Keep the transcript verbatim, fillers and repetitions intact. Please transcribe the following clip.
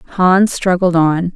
Hans struggled on.